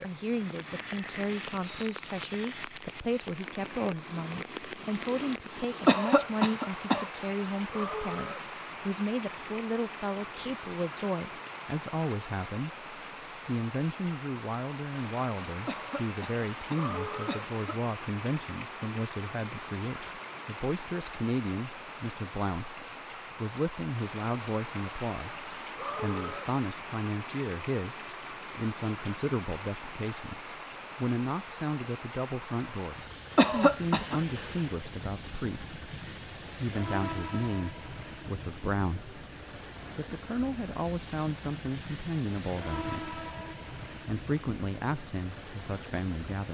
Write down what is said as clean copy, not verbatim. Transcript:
On hearing this, the king carried Tom to his treasury, the place where he kept all his money, and told him to take as much money as he could carry home to his parents, which made the poor little fellow caper with joy. As always happens, the invention grew wilder and wilder through the very tameness of the bourgeois conventions from which it had to create. The boisterous Canadian, Mr. Blount, was lifting his loud voice in applause, and the astonished financier his, in some considerable deprecation, when a knock sounded at the double front doors, and seemed undistinguished about the priest, even down to his name, which was Brown. But the Colonel had always found something companionable about him, and frequently asked him to such family gatherings.